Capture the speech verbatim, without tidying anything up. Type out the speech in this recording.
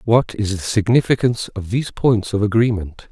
What is the significance of these points of agreement?